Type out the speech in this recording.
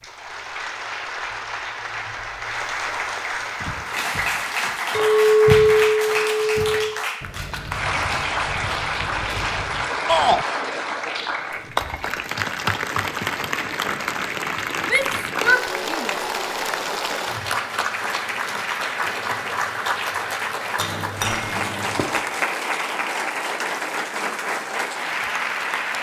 (no speech)